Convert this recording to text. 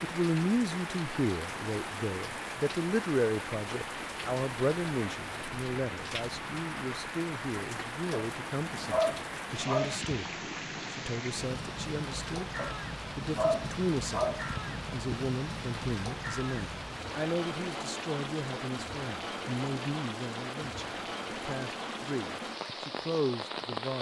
It will amuse you to hear, wrote Bill, that the literary project, Our Brother Nation, in your letters asked you were still here is really to come to something. And she understood. She told herself that she understood the difference between herself as a woman and him as a man. I know that he has destroyed your happiness forever, and may be very wretched. Paragraph 3. She closed the volume.